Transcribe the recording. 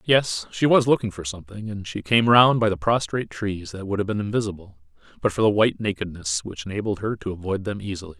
Yes, she was looking for something, and she came round by the prostrate trees that would have been invisible, but for the white nakedness which enabled her to avoid them easily.